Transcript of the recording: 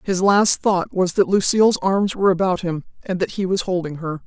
His last thought was that Lucille's arms were about him, and that he was holding her.